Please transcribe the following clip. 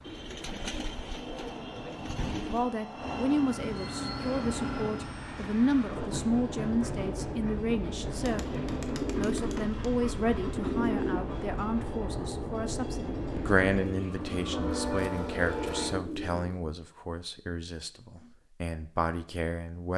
Waldeck, William was able to secure the support of a number of the small German states in the Rhenish circle, most of them always ready to hire out their armed forces for a subsidy. The grand and invitation displayed in characters so telling was of course irresistible, and Bodycare and